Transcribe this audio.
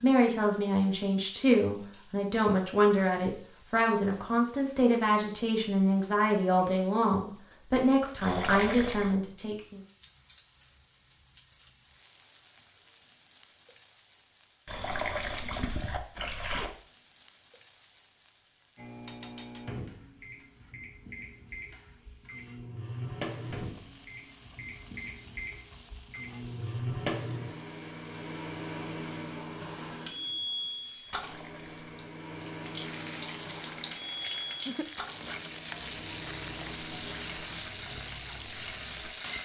Mary tells me I am changed too, and I don't much wonder at it, for I was in a constant state of agitation and anxiety all day long. But next time I am determined to take things.